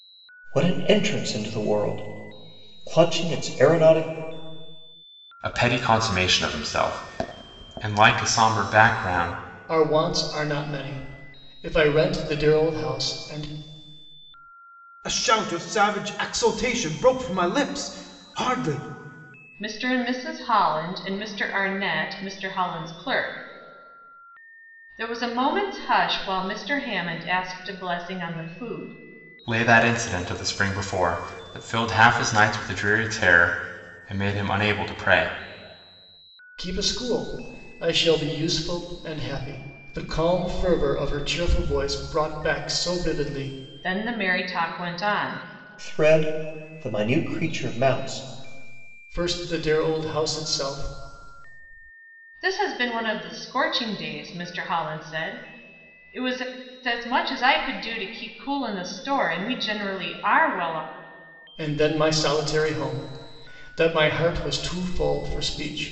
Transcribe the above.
What an entrance into the world! Clutching its aeronautic... A petty consummation of himself, and like a somber background... Our wants are not many. If I rent the dear old house and... A shout of savage exultation broke from my lips. Hardly. Mr. and Mrs. Holland and Mr. Arnett, Mr. Holland's clerk. There was a moment's hush while Mr. Hammond asked a blessing on the food. Lay that incident of the spring before, that filled half his nights with a dreary terror, and made him unable to pray. Keep a school. I shall be useful and happy. The calm fervor of her cheerful voice brought back so vividly. Then the merry talk went on. Thread, the minute creature mounts. First the dear old house itself. This has been one of the scorching days, Mr. Holland said. It was as much as I could do to keep cool in the store, and we generally are well off. And then my solitary home, that my heart was too full for speech.